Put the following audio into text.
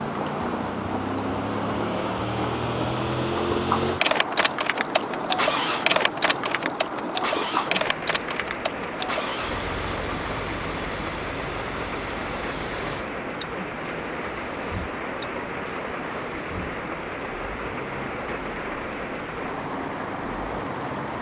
(no speech)